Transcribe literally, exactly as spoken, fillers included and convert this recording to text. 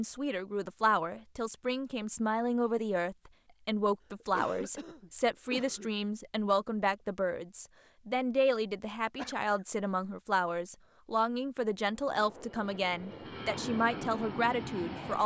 sweeter grew the flower, till spring came smiling over the earth, and woke the flowers, set free the streams, and welcomed back the birds. Then daily did the happy child sit among her flowers, longing for the gentle elf to come again, that she might tell her gratitude for all